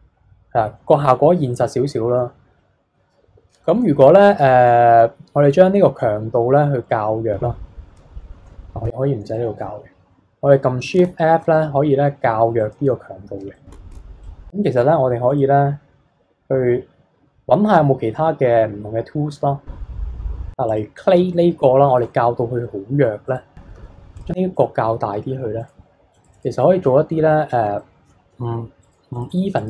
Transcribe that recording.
個效果現實少少啦。咁如果咧我哋將呢個強度咧去較弱啦，我哋可以唔使呢度較嘅，我哋撳 Shift F 咧可以咧較弱呢個強度嘅。咁其實咧我哋可以咧去揾下有冇其他嘅唔同嘅 tools 咯。例如 Clay 呢個啦，我哋較到佢好弱咧，將呢個較大啲去咧，其實可以做一啲咧唔 even